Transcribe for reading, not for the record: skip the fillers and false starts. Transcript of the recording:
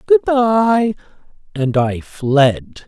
Goodbye." And I fled.